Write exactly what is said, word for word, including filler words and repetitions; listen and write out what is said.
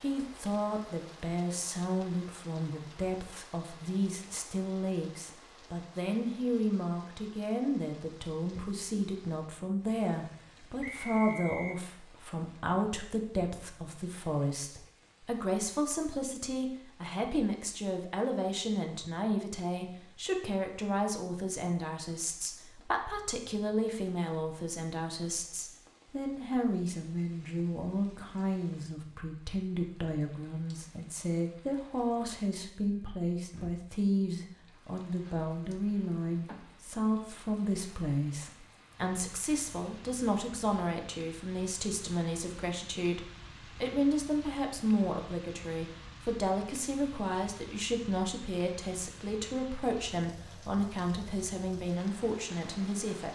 He thought the bass sounded from the depths of these still lakes, but then he remarked again that the tone proceeded not from there, but farther off, from out the depths of the forest. A graceful simplicity, a happy mixture of elevation and naivete should characterize authors and artists, but particularly female authors and artists. Then Harrison drew all kinds of pretended diagrams and said, "The horse has been placed by thieves on the boundary line south from this place." Unsuccessful does not exonerate you from these testimonies of gratitude. It renders them perhaps more obligatory, for delicacy requires that you should not appear tacitly to reproach him on account of his having been unfortunate in his effort.